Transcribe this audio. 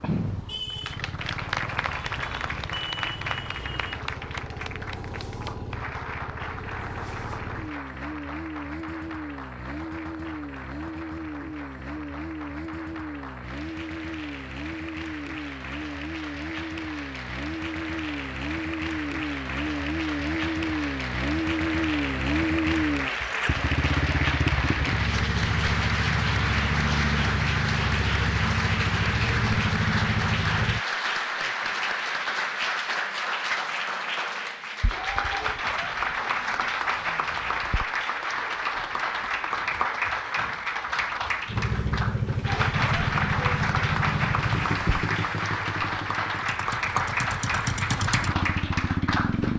(no speech)